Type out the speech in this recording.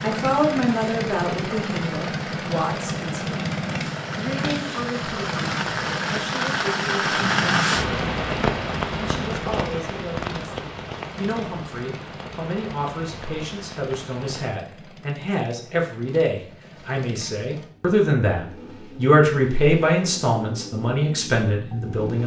I followed my mother about with the Kindle, Watts, and Steam. Reading or repeating, but she was busy with and she was always away. You know, Humphrey, how many offers Patience Heatherstone has had, and has every day, I may say. Further than that, you are to repay by installments the money expended in the building